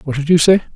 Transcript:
What did you say?